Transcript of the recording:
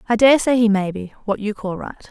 I dare say he may be what you call right,